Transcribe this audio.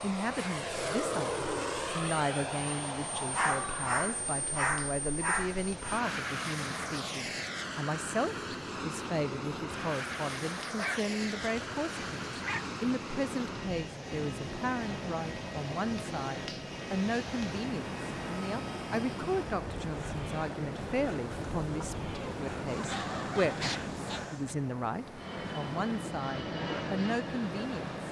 Inhabitants this island neither gain riches nor powers by taking away the liberty of any part of the human species, and myself is favoured with this correspondence concerning the brave Corsicans. In the present case there is apparent right on one side and no convenience on the other. I record Dr. Johnson's argument fairly upon this particular case, where he was in the right on one side and no convenience